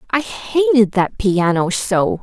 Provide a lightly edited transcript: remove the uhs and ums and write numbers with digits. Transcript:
I hated that piano so.